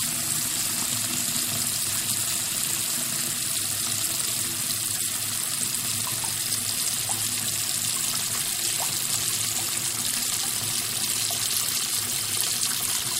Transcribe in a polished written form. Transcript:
(no speech)